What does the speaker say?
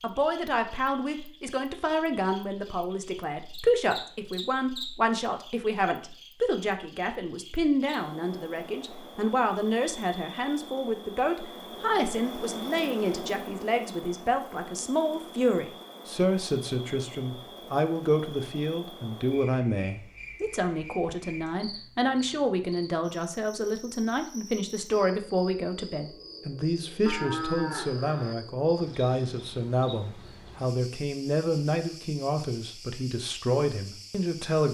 A boy that I've palled with is going to fire a gun when the poll is declared. 2 shots if we've won, 1 shot if we haven't. Little Jackie Gaffin was pinned down under the wreckage, and while the nurse had her hands full with the goat, Hyacinth was laying into Jackie's legs with his belt like a small fury. Sir, said Sir Tristram, I will go to the field and do what I may. It's only 9:15, and I'm sure we can indulge ourselves a little tonight and finish the story before we go to bed. And these fishers told Sir Lamorak all the guise of Sir Nabon, how there came never knight of King Arthur's, but he destroyed him.